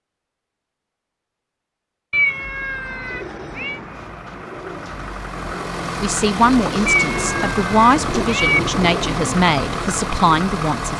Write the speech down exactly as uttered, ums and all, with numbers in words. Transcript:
We see one more instance of the wise provision which nature has made for supplying the wants of